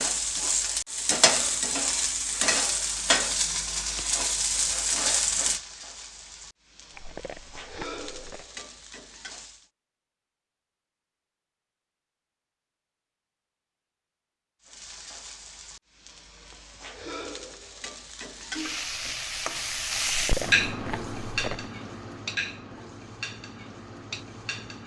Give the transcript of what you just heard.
(no speech)